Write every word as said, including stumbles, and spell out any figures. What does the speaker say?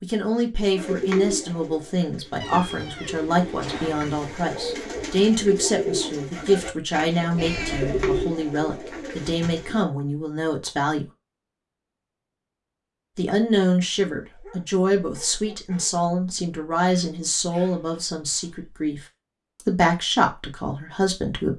We can only pay for inestimable things by offerings which are likewise beyond all price. Deign to accept, monsieur, the gift which I now make to you of a holy relic. The day may come when you will know its value." The unknown shivered. A joy both sweet and solemn seemed to rise in his soul above some secret grief. The back shop to call her husband to appear.